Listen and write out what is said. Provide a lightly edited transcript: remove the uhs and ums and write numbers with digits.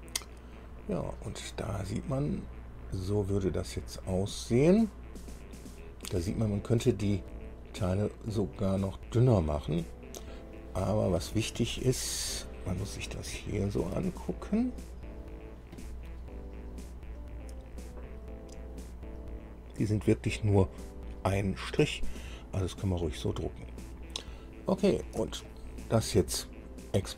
Ja, und da sieht man, so würde das jetzt aussehen. Da sieht man, man könnte die Teile sogar noch dünner machen. Aber was wichtig ist, man muss sich das hier so angucken. Die sind wirklich nur ein Strich, also das kann man ruhig so drucken. Okay, und das jetzt explizit